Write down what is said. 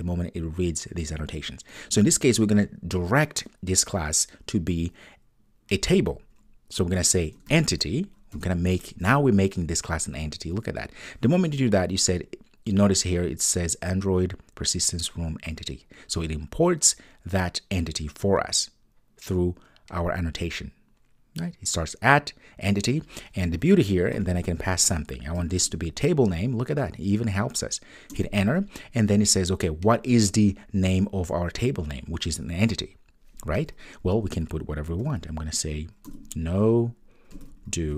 the moment it reads these annotations. So in this case, we're going to direct this class to be a table. So we're going to say entity. Now we're making this class an entity. Look at that. The moment you do that, you notice here it says Android persistence room entity. So it imports that entity for us through our annotation. Right? It starts at entity, and the beauty here, and then I can pass something. I want this to be a table name. Look at that. It even helps us. Hit enter, and then it says, okay, what is the name of our table name, which is an entity, right? Well, we can put whatever we want. I'm going to say no do